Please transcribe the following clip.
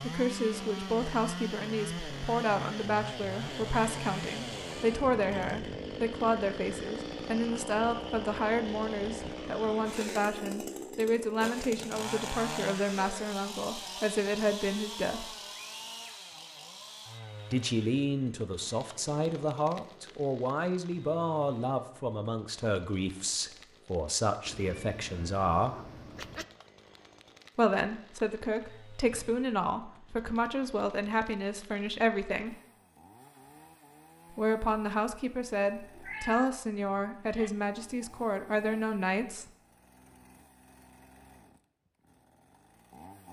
The curses which both housekeeper and niece poured out on the bachelor were past counting. They tore their hair, they clawed their faces, and in the style of the hired mourners that were once in fashion, they raised a lamentation over the departure of their master and uncle, as if it had been his death. Did she lean to the soft side of the heart, or wisely bar love from amongst her griefs? For such the affections are. Well then, said the cook, take spoon and all, for Camacho's wealth and happiness furnish everything. Whereupon the housekeeper said, Tell us, Señor, at his Majesty's court are there no knights?